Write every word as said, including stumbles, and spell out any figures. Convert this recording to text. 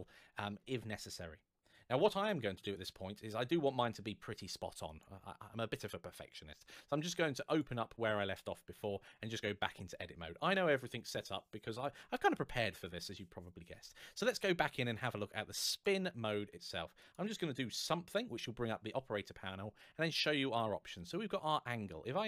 um, if necessary. Now, what I am going to do at this point is I do want mine to be pretty spot on. I, I'm a bit of a perfectionist. So I'm just going to open up where I left off before and just go back into edit mode. I know everything's set up because I, I've kind of prepared for this, as you probably guessed. So let's go back in and have a look at the spin mode itself. I'm just going to do something which will bring up the operator panel and then show you our options. So we've got our angle. If I